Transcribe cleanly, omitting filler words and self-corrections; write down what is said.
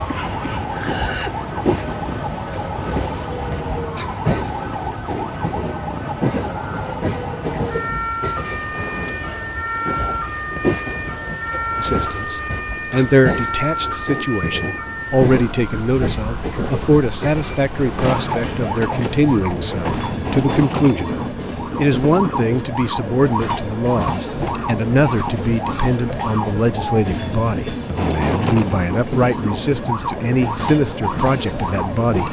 Assistants and their detached situation, already taken notice of, afford a satisfactory prospect of their continuing so to the conclusion of. It is one thing to be subordinate to the laws, and another to be dependent on the legislative body of a man who, by an upright resistance to any sinister project of that body,